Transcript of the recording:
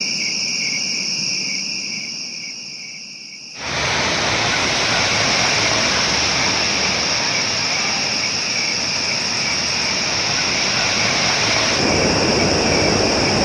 (no speech)